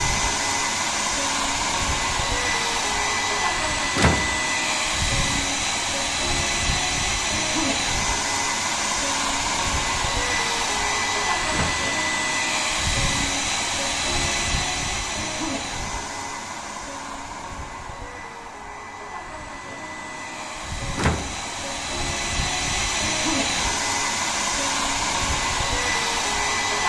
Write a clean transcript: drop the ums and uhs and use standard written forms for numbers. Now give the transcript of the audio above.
(no speech)